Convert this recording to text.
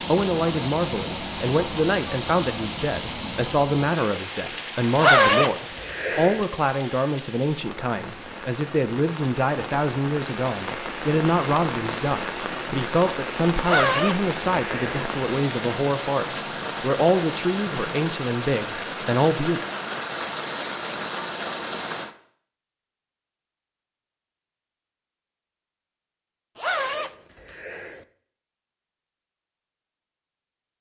Owen alighted marveling, and went to the knight and found that he was dead, and saw the manner of his death, and marveled the more. All were clad in garments of an ancient kind, as if they had lived and died 1,000 years agone, yet had not rotted into dust. But he felt that some power drew him aside through the desolate ways of a hoar forest, where all the trees were ancient and big, and all beautiful.